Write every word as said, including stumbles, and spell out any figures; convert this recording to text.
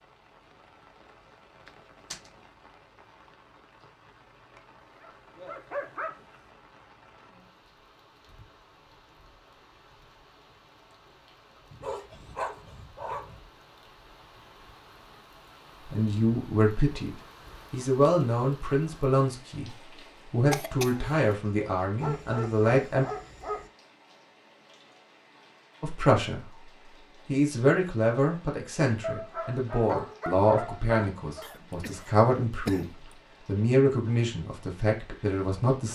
And you were pitied. He's a well-known Prince Bolkonsky, who had to retire from the army under the late Emperor of Prussia. He is very clever but eccentric and a bore. The law of Copernicus was discovered and proved, the mere recognition of the fact that it was not the